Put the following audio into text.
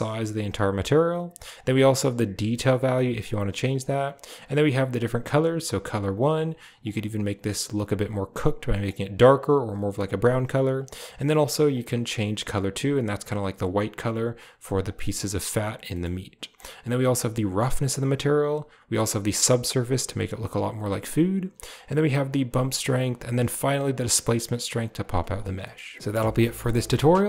size of the entire material. Then we also have the detail value if you want to change that. And then we have the different colors. So color 1, you could even make this look a bit more cooked by making it darker or more of like a brown color. And then also you can change color 2, and that's kind of like the white color for the pieces of fat in the meat. And then we also have the roughness of the material. We also have the subsurface to make it look a lot more like food. And then we have the bump strength, and then finally the displacement strength to pop out the mesh. So that'll be it for this tutorial.